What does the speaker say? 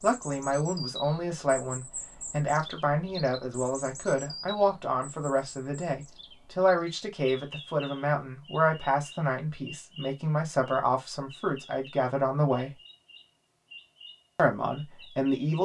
Luckily, my wound was only a slight one, and after binding it up as well as I could, I walked on for the rest of the day, till I reached a cave at the foot of a mountain, where I passed the night in peace, making my supper off some fruits I had gathered on the way. Ahriman and the evil